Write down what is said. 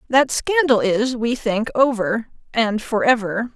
That scandal is, we think, over and forever.